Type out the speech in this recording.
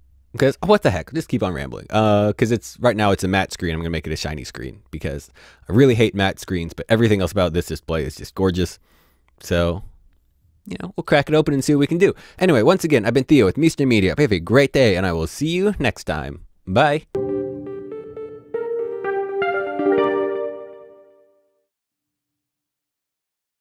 Because what the heck, just keep on rambling. Because right now it's a matte screen. I'm gonna make it a shiny screen because I really hate matte screens, but everything else about this display is just gorgeous. So, you know, we'll crack it open and see what we can do. Anyway, once again, I've been Theo with Meester Media. Have a great day, and I will see you next time. Bye.